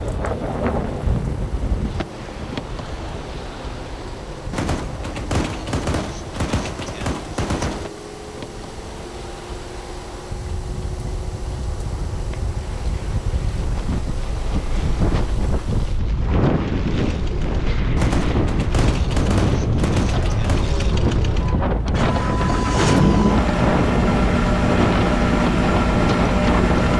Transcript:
(no speech)